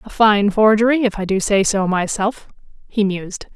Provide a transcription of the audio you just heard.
"A fine forgery, if I do say so myself," he mused.